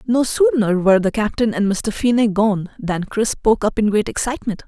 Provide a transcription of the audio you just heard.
No sooner were the captain and Mr. Finney gone than Chris spoke up in great excitement.